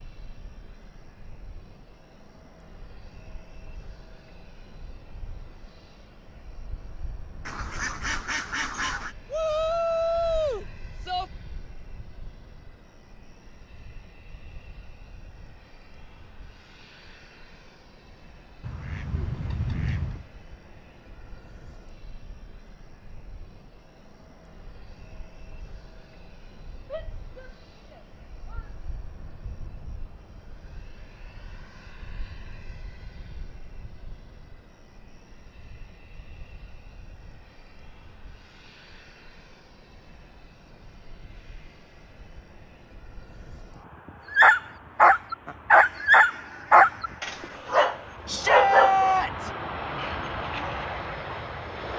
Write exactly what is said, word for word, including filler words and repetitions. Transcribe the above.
Woo! So shit!